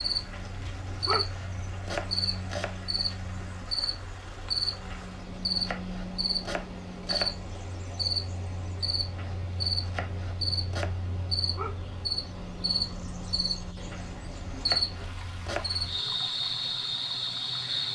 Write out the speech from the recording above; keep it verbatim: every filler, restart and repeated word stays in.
(no speech)